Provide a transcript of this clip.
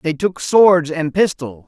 They took swords and pistols.